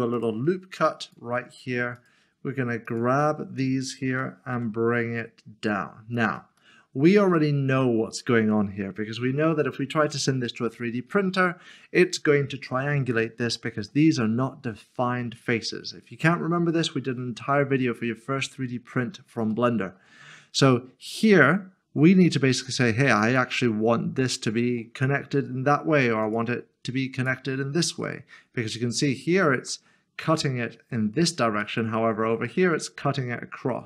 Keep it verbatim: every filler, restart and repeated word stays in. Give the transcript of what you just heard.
A little loop cut right here. We're going to grab these here and bring it down. Now, we already know what's going on here because we know that if we try to send this to a three D printer, it's going to triangulate this because these are not defined faces. If you can't remember this, we did an entire video for your first three D print from Blender. So here, we need to basically say, hey, I actually want this to be connected in that way, or I want it to be connected in this way. Because you can see here, it's cutting it in this direction. However, over here, it's cutting it across.